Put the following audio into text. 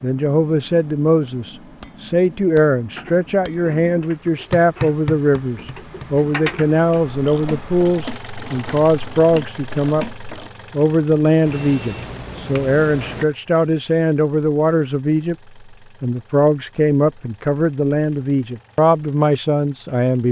Then Jehovah said to Moses, "Say to Aaron, stretch out your hand with your staff over the rivers, over the canals, and over the pools, and cause frogs to come up over the land of Egypt." So Aaron stretched out his hand over the waters of Egypt, and the frogs came up and covered the land of Egypt. Robbed of my sons, I am